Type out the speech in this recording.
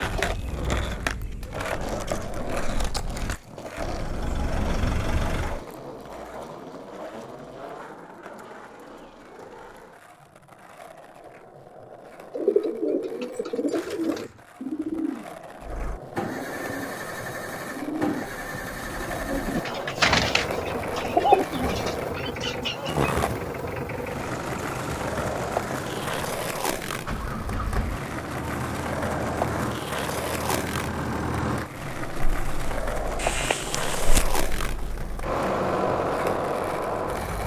(no speech)